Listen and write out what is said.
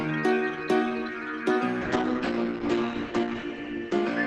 (no speech)